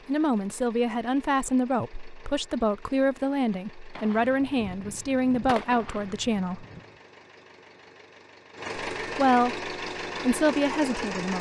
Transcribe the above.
In a moment Sylvia had unfastened the rope, pushed the boat clear of the landing, and rudder in hand was steering the boat out toward the channel. Well, and Sylvia hesitated a moment.